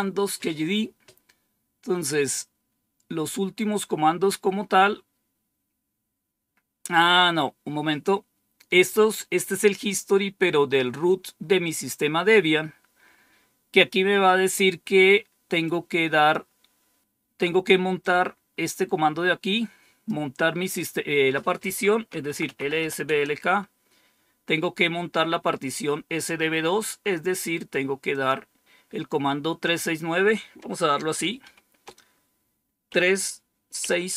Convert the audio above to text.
que yo di. Entonces, los últimos comandos como tal. No, un momento. Este es el history, pero del root de mi sistema Debian. Que aquí me va a decir que tengo que montar este comando de aquí. Montar la partición, es decir, lsblk. Tengo que montar la partición sdb2, es decir, tengo que dar el comando 369. Vamos a darlo así. 369.